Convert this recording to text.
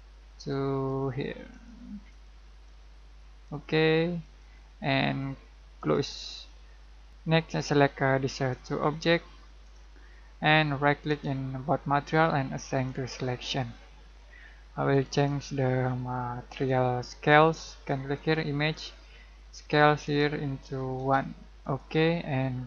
to here. Okay, and close. Next, select this two object and right click in about material and assign to selection. I will change the material scales. Can click here, image scales here into 1. Okay, and